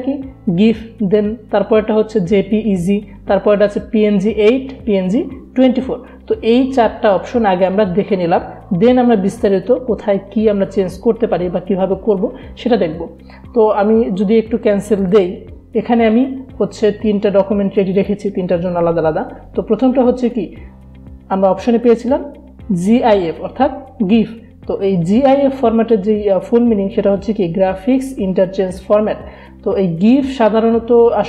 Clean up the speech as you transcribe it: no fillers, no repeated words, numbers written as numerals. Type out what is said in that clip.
কি গিফ, দেন তারপরটা হচ্ছে জেপিইজি, তারপরটা আছে পিএনজি 8, পিএনজি 24। তো এই 4টা অপশন আগে আমরা দেখে নিলাম, দেন আমরা বিস্তারিত কোথায় কি আমরা চেঞ্জ করতে পারি বা কিভাবে করব সেটা দেখব। তো আমি যদি একটু ক্যান্সেল দেই, এখানে আমি হচ্ছে 3টা ডকুমেন্ট রেডি রেখেছি, 3টার জন্য আলাদা আলাদা। তো প্রথমটা হচ্ছে কি আমরা অপশনে পেয়েছিলাম জিআইএফ অর্থাৎ গিফ। তো এই জিআইএফ ফরম্যাটের যে ফুল মিনিং সেটা হচ্ছে কি গ্রাফিক্স ইন্টারচেঞ্জ ফরম্যাট। তো এই গিফ সাধারণত